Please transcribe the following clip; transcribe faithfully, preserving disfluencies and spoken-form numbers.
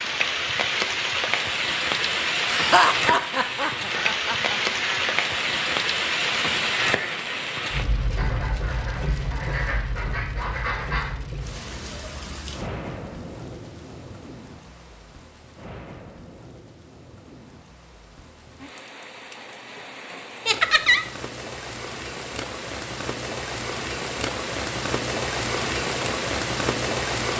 (no speech)